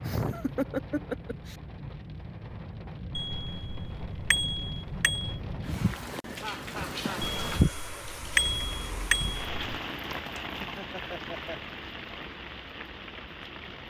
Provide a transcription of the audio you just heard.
(no speech)